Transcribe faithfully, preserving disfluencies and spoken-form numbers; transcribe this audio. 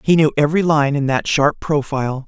He knew every line in that sharp profile,